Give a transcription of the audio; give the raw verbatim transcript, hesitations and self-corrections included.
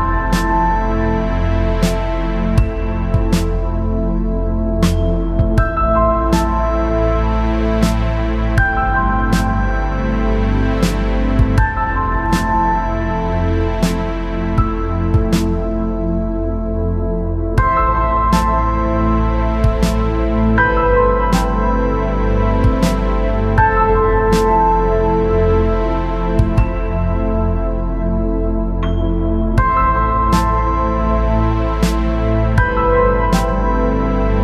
(no speech)